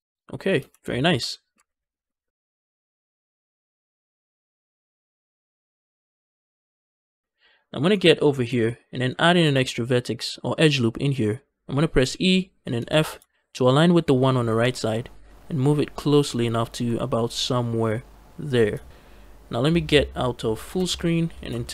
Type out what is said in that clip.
Okay, very nice. I'm going to get over here and then add in an extra vertex or edge loop in here. I'm going to press E and then F to align with the one on the right side and move it closely enough to about somewhere there. Now let me get out of full screen and then